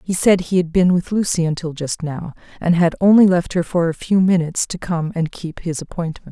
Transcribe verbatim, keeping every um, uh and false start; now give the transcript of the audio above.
He said he had been with Lucy until just now, and had only left her for a few minutes to come and keep his appointment.